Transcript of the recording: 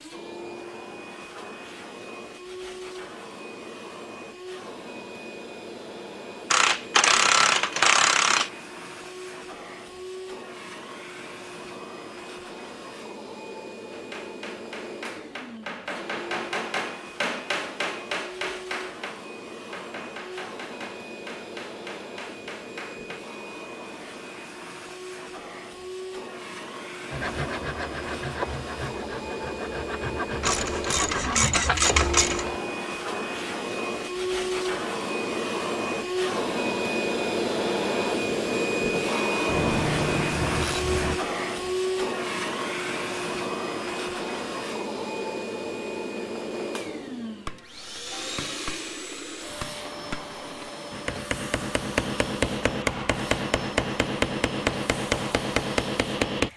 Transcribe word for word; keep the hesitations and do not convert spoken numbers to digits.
(no speech)